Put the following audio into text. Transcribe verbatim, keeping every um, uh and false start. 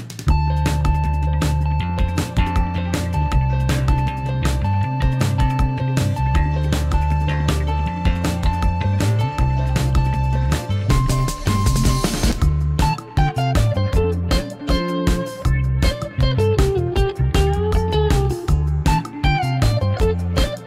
(no speech)